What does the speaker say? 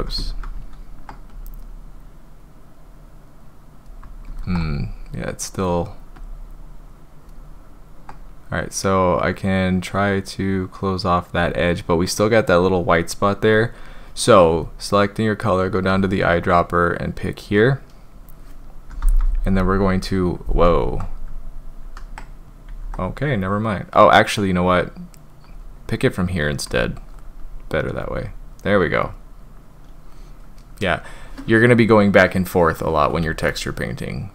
Oops. Yeah, it's still... Alright, so I can try to close off that edge, but we still got that little white spot there. So, selecting your color, go down to the eyedropper and pick here. And then we're going to, whoa. Okay, never mind. Oh, actually, you know what? Pick it from here instead. Better that way. There we go. Yeah, you're going to be going back and forth a lot when you're texture painting.